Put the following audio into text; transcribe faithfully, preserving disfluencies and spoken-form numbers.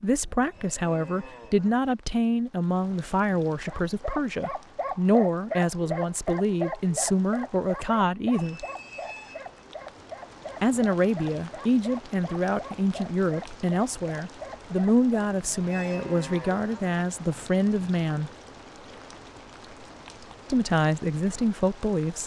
This practice, however, did not obtain among the fire worshippers of Persia, nor, as was once believed, in Sumer or Akkad either. As in Arabia, Egypt, and throughout ancient Europe and elsewhere, the moon god of Sumeria was regarded as the friend of man. To systematize existing folk beliefs,